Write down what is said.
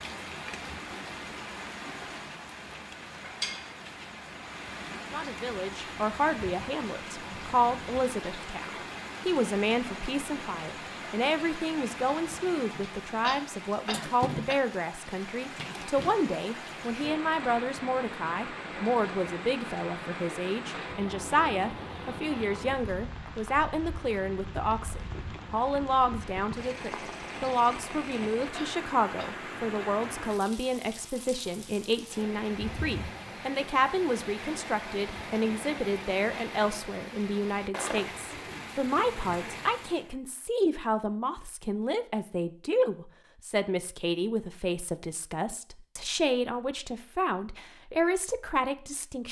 Not a village, or hardly a hamlet, called Elizabethtown. He was a man for peace and quiet, and everything was going smooth with the tribes of what we called the Beargrass country, till one day, when he and my brothers Mordecai, Mord was a big fella for his age, and Josiah, a few years younger, was out in the clearing with the oxen, hauling logs down to the creek. The logs were removed to Chicago for the World's Columbian Exposition in 1893, and the cabin was reconstructed and exhibited there and elsewhere in the United States. For my part, I can't conceive how the moths can live as they do, said Miss Katy with a face of disgust. A shade on which to frown aristocratic distinction